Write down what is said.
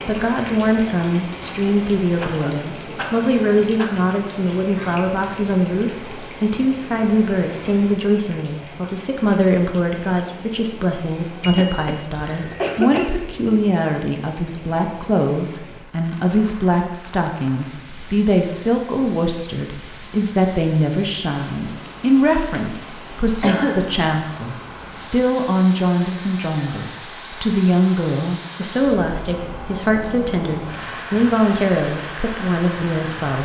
The god's warm sun streamed through the open window. Lovely roses nodded from the wooden flower boxes on the roof, and 2 sky-blue birds sang rejoicingly, while the sick mother implored God's richest blessings on her pious daughter. One peculiarity of his black clothes and of his black stockings, be they silk or worsted, is that they never shine. In reference, proceeds the Chancellor, still on jaundice and jaundice, to the young girl, if so elastic, his heart so tender, and involuntarily clipped one of the nearest flowers.